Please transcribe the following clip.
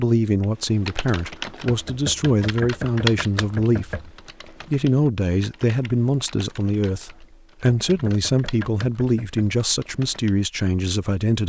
believing what seemed apparent, was to destroy the very foundations of belief. Yet in old days there had been monsters on the earth, and certainly some people had believed in just such mysterious changes of identity.